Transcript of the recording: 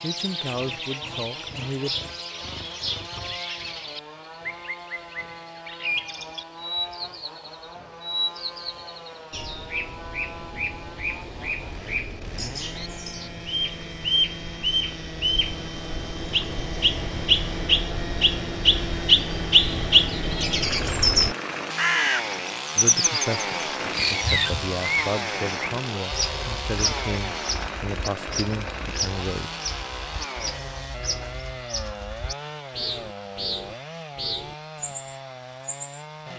Teaching cows would talk and he would with the professor, except that he asked God to save a commonwealth instead of a king and the prosecuting attorney rose.